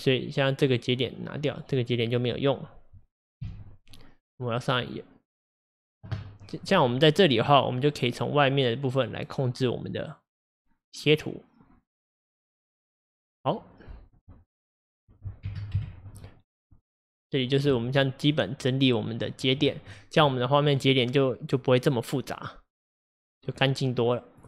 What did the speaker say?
所以像这个节点拿掉，这个节点就没有用了。我要上一页。像我们在这里的话，我们就可以从外面的部分来控制我们的切图。好，这里就是我们像基本整理我们的节点，这样我们的画面节点就不会这么复杂，就干净多了。